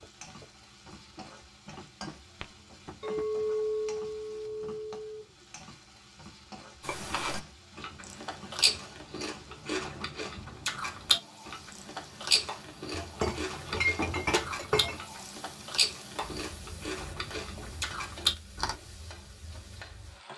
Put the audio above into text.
(no speech)